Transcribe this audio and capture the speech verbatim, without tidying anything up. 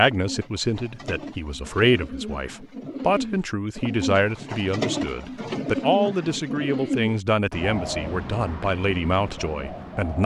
Agnes, it was hinted that he was afraid of his wife, but in truth he desired it to be understood that all the disagreeable things done at the embassy were done by Lady Mountjoy, and